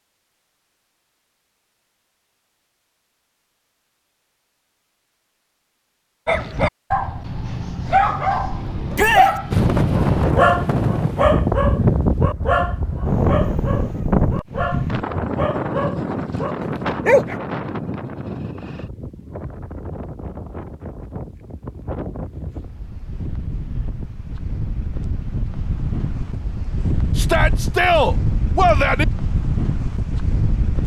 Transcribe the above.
Stand still! Well then...